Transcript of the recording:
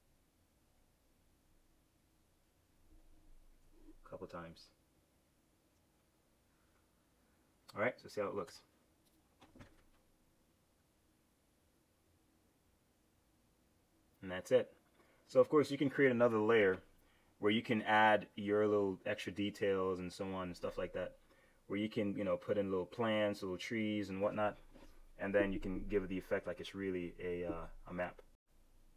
a couple times. Alright, so see how it looks. And that's it. So of course you can create another layer where you can add your little extra details and so on and stuff like that, where you can, you know, put in little plants, little trees and whatnot, and then you can give it the effect like it's really a map.